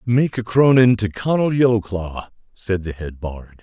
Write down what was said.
"Make a cronan to Conall Yellowclaw," said the head bard.